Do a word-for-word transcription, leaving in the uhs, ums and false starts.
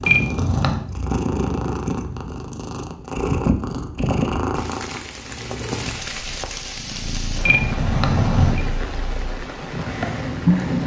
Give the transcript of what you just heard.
(no speech)